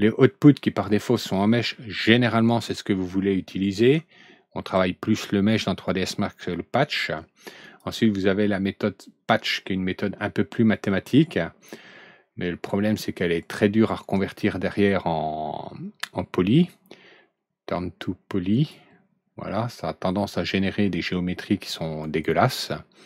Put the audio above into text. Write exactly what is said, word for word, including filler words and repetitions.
Les outputs qui par défaut sont en mesh, généralement c'est ce que vous voulez utiliser. On travaille plus le mesh dans trois D S Max que le patch. Ensuite vous avez la méthode patch qui est une méthode un peu plus mathématique. Mais le problème c'est qu'elle est très dure à reconvertir derrière en, en poly. Turn to poly. Voilà, ça a tendance à générer des géométries qui sont dégueulasses.